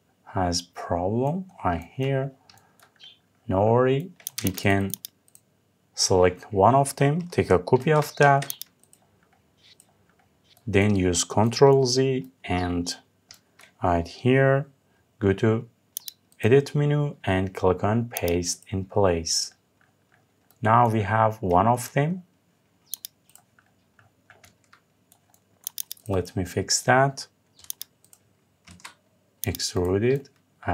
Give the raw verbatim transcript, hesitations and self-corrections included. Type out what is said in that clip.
has problem right here. No worry, we can select one of them, take a copy of that, then use control Z and right here, go to edit menu and click on paste in place. Now we have one of them. Let me fix that. Extrude it.